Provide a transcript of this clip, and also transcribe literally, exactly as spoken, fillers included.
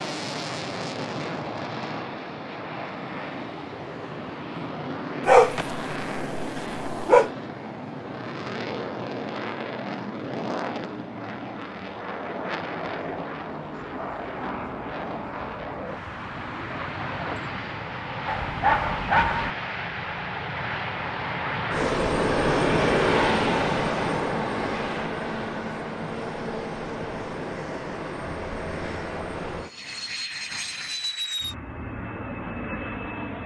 (no speech)